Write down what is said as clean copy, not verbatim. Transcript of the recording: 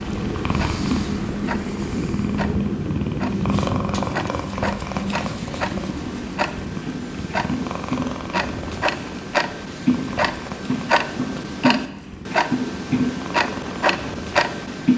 (no speech)